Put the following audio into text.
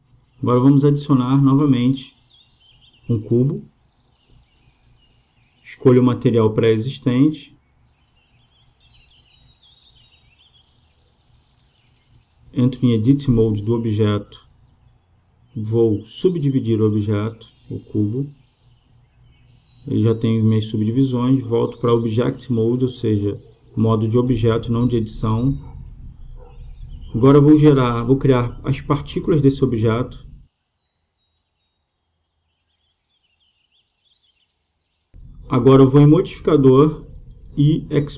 Agora vamos adicionar novamente um cubo. Escolho o material pré-existente. Entro em Edit Mode do objeto. Vou subdividir o objeto, o cubo. Ele já tem minhas subdivisões. Volto para Object Mode, ou seja, modo de objeto, não de edição. Agora vou criar as partículas desse objeto. Agora eu vou em Modificador e